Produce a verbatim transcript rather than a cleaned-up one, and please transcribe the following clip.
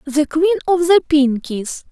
The Queen of the Pinkies.